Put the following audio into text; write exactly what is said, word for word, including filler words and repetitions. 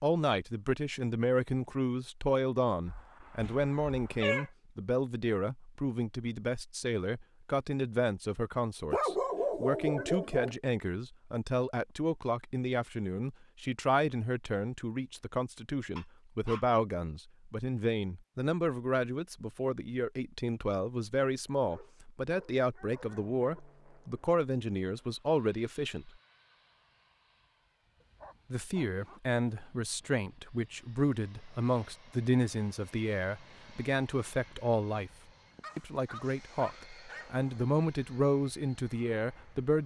All night the British and American crews toiled on, and when morning came, the Belvidera, proving to be the best sailor, got in advance of her consorts. Working two kedge anchors until at two o'clock in the afternoon, she tried in her turn to reach the Constitution with her bow guns, but in vain. The number of graduates before the year eighteen twelve was very small, but at the outbreak of the war, the Corps of Engineers was already efficient. The fear and restraint which brooded amongst the denizens of the air began to affect all life. It was like a great hawk, and the moment it rose into the air, the bird